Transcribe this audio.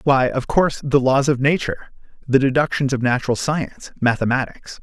Why, of course, the laws of nature, the deductions of natural science, mathematics.